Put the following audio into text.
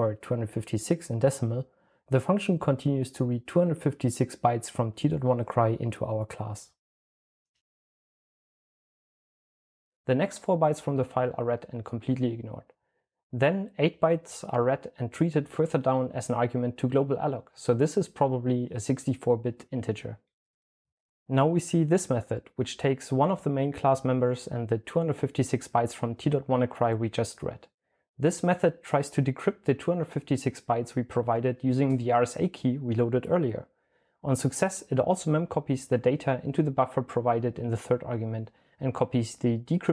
or 256 in decimal, the function continues to read 256 bytes from t.WannaCry into our class. The next 4 bytes from the file are read and completely ignored. Then 8 bytes are read and treated further down as an argument to global alloc, so this is probably a 64-bit integer. Now we see this method, which takes one of the main class members and the 256 bytes from t.WannaCry we just read. This method tries to decrypt the 256 bytes we provided using the RSA key we loaded earlier. On success, it also memcopies the data into the buffer provided in the third argument and copies the decrypted